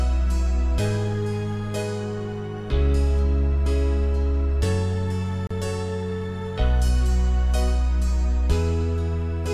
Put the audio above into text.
(no speech)